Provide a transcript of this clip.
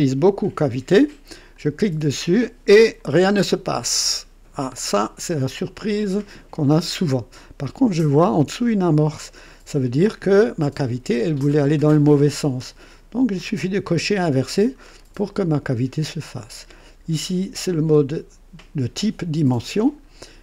j'utilise beaucoup cavité. Je clique dessus et rien ne se passe. Ah, ça, c'est la surprise qu'on a souvent. Par contre, je vois en dessous une amorce. Ça veut dire que ma cavité, elle voulait aller dans le mauvais sens. Donc, il suffit de cocher inversé pour que ma cavité se fasse. Ici, c'est le mode de type dimension.